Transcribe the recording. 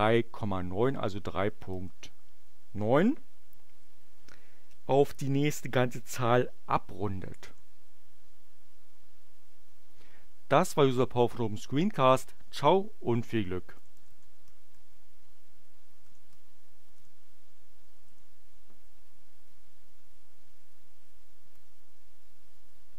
3,9, also 3,9 auf die nächste ganze Zahl abrundet. Das war User Power von Open Screencast. Ciao und viel Glück.